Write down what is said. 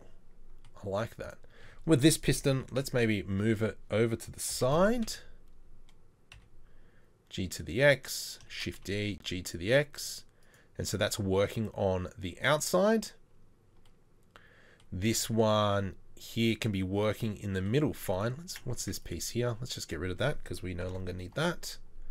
I like that. With this piston, let's maybe move it over to the side. G to the X, Shift D, G to the X. And so that's working on the outside. This one here can be working in the middle fine. What's this piece here? Let's just get rid of that because we no longer need that.